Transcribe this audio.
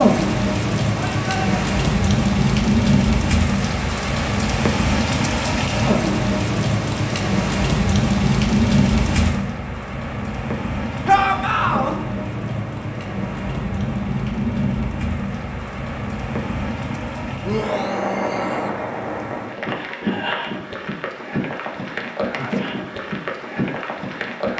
(no speech)